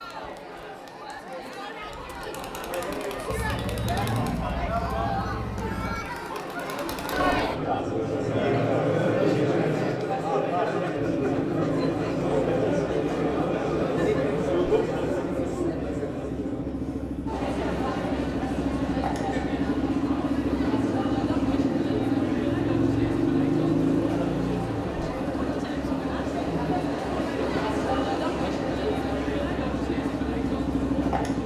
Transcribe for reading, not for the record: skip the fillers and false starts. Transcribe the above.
(no speech)